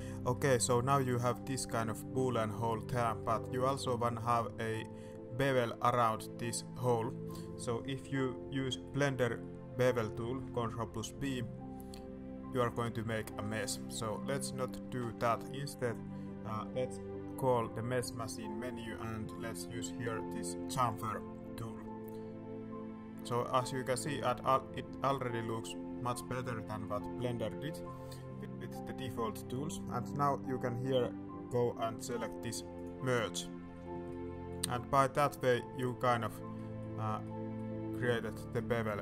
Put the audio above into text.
Okay, so now you have this kind of boolean hole there, but you also want to have a bevel around this hole. So if you use Blender bevel tool, Ctrl+B, you are going to make a mesh. So let's not do that. Instead, let's call the mesh machine menu and let's use here this chamfer tool. So as you can see, it already looks much better than what Blender did with the default tools. And now you can here go and select this merge. And by that way you kind of created the bevel